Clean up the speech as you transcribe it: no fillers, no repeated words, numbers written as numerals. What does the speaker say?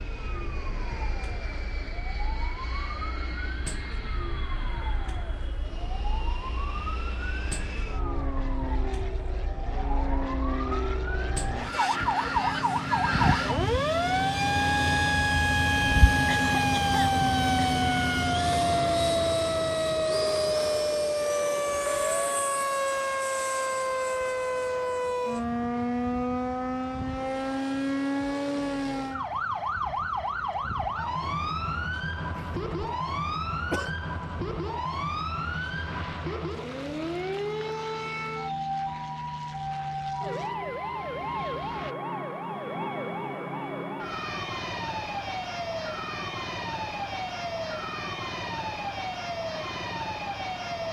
(no speech)